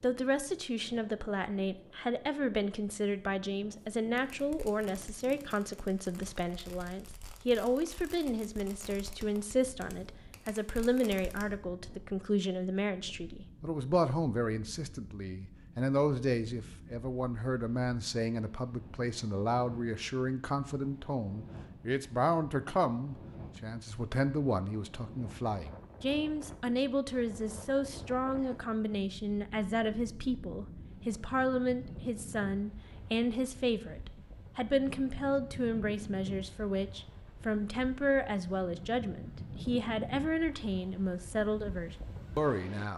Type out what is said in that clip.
though the restitution of the Palatinate had ever been considered by James as a natural or necessary consequence of the Spanish alliance, he had always forbidden his ministers to insist on it as a preliminary article to the conclusion of the marriage treaty. But it was brought home very insistently, and in those days, if ever one heard a man saying in a public place in a loud, reassuring, confident tone, "It's bound to come," chances were 10 to 1 he was talking of flying. James, unable to resist so strong a combination as that of his people, his parliament, his son, and his favorite, had been compelled to embrace measures for which, from temper as well as judgment, he had ever entertained a most settled aversion. Glory now.